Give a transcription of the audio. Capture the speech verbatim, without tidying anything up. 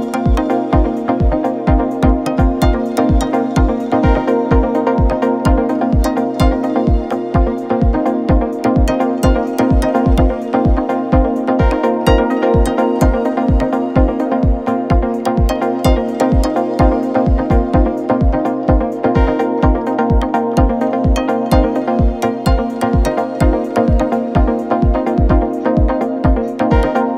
(no speech)